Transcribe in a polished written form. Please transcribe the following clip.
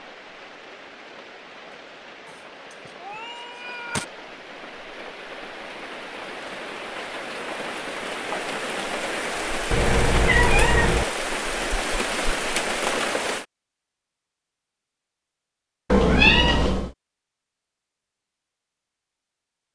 (no speech)